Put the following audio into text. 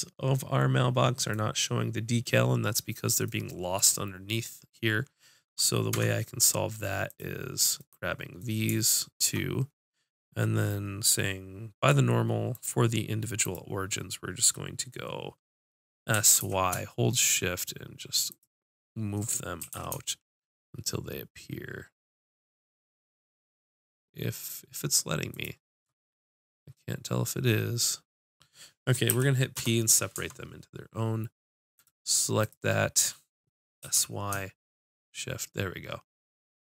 of our mailbox are not showing the decal, and that's because they're being lost underneath here. So the way I can solve that is grabbing these two and then saying by the normal for the individual origins, we're just going to go SY, hold shift, and just move them out until they appear. If it's letting me. I can't tell if it is. Okay, we're going to hit P and separate them into their own. Select that, SY, shift, there we go.